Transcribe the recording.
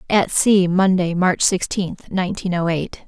At sea, Monday, March 16, 1908.